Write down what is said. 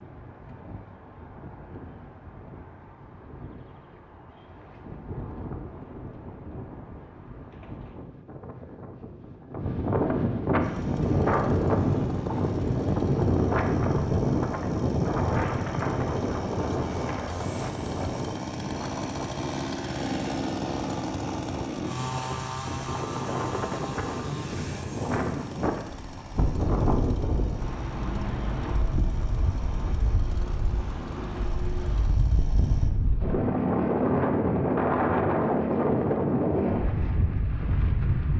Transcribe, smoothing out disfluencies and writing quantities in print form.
(no speech)